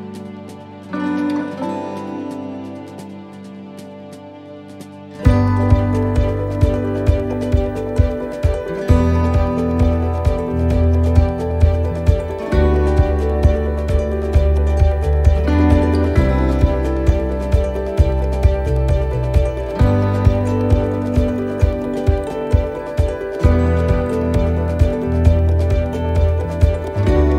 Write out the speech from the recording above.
(no speech)